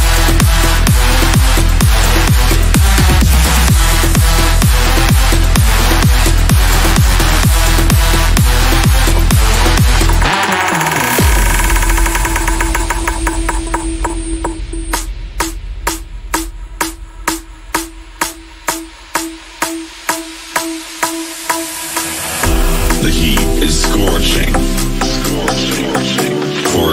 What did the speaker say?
The heat is scorching.